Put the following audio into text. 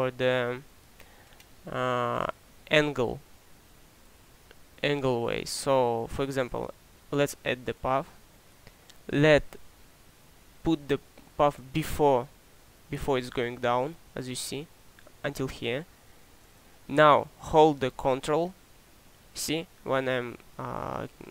the angle way. So for example, let's add the path. Let's put the path before it's going down, as you see, until here. Now hold the control. See, when I'm